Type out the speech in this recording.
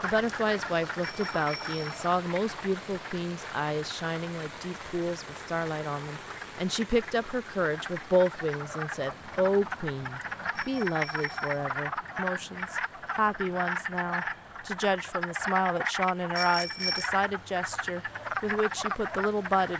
The butterfly's wife looked about thee, and saw the most beautiful queen's eyes shining like deep pools with starlight on them, and she picked up her courage with both wings and said, "O queen, be lovely forever." Emotions, happy ones now, to judge from the smile that shone in her eyes and the decided gesture with which she put the little bud in